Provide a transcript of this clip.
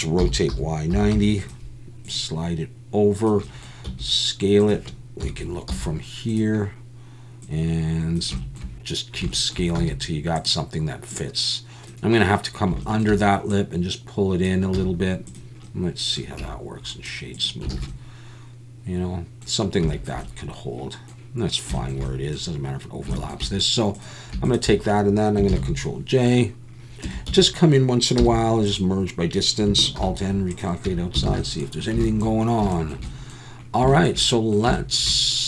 to rotate Y90, slide it over, scale it. We can look from here and just keep scaling it till you got something that fits. I'm gonna have to come under that lip and just pull it in a little bit. Let's see how that works in Shade Smooth. You know, something like that could hold. And that's fine where it is, doesn't matter if it overlaps this. So I'm gonna take that and then I'm gonna Control J. Just come in once in a while and just merge by distance, Alt N, recalculate outside, see if there's anything going on. All right, so let's